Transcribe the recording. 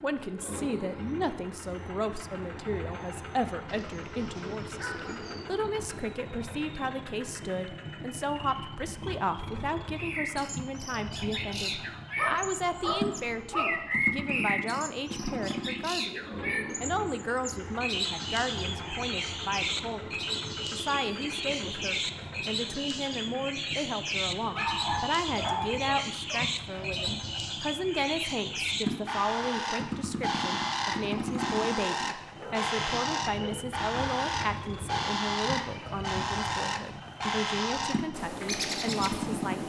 One can see that nothing so gross or material has ever entered into your system. Little Miss Cricket perceived how the case stood, and so hopped briskly off without giving herself even time to be offended. I was at the inn fair too, given by John H. Parrott, her guardian, and only girls with money had guardians appointed by the court. Josiah, he stayed with her, and between him and Maud, they helped her along, but I had to get out and scratch for a living. Cousin Dennis Hanks gives the following quaint description of Nancy's boy baby, as reported by Mrs. Eleanor Atkinson in her little book on Lincoln's boyhood, in Virginia to Kentucky, and lost his life